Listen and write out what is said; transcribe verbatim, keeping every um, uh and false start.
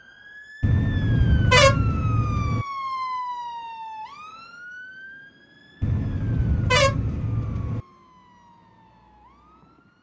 (no speech)